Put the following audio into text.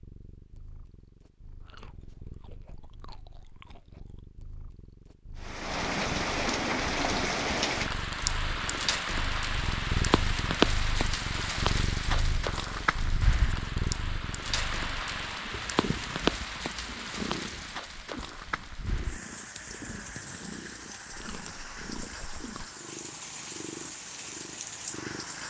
(no speech)